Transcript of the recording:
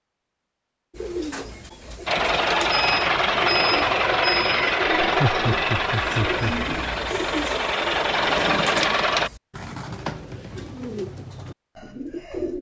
(no speech)